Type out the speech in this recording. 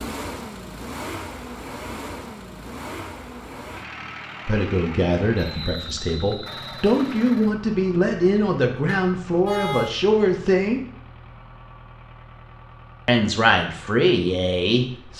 Prodigal gathered at the breakfast table. Don't you want to be let in on the ground floor of a sure thing? Friends ride free, eh?